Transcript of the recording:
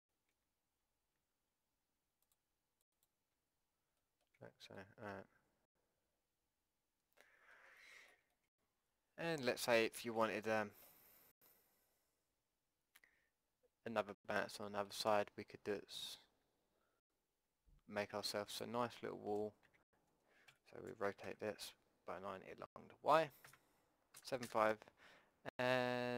And let's say if you wanted another bounce on the other side, we could do it, make ourselves a nice little wall. So we rotate this by 90 along the Y, 75, and